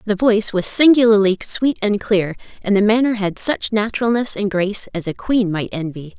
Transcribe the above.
The voice was singularly sweet and clear, and the manner had such naturalness and grace as a queen might envy.